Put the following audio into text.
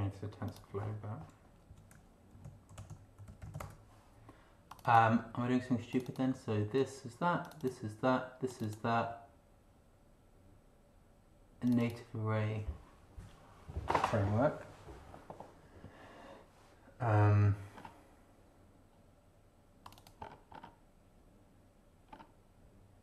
change the TensorFlow back. Am I doing something stupid then? So this is that, this is that, this is that. A native array framework.